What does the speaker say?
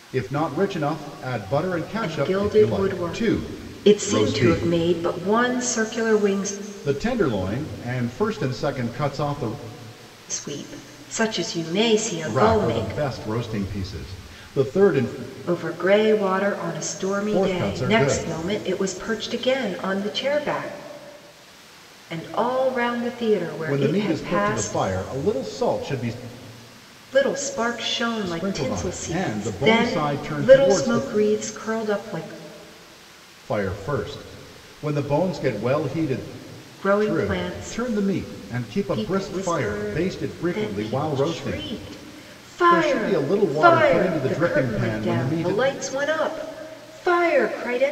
If not rich enough, add butter and ketchup if you like. Woodwork. 2. It seemed to have made but one circular wings. The tenderloin and first and second cuts off the sweep, such as you may see a gull make. The best roasting pieces. The third and over gray water on a stormy day. Next moment it was perched again on the chair back. And all round the theater where it had passed, when the meat is put to the fire, a little salt should be. Little sparks shone like tinsel seeds. Then little smoke wreaths curled up like fire first. When the bones get well heated, growing plants, turn the meat and keep a brisk fire. Baste it frequently while roasting. Fire! There should be a little water put into the dripping pan when the meat. The lights went up. Fire! Cried